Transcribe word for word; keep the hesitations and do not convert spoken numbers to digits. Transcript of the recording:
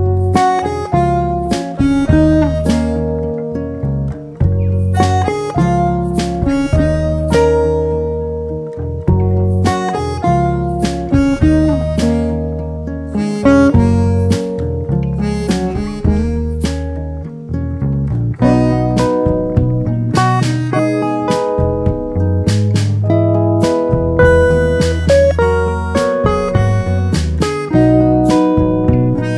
(no speech)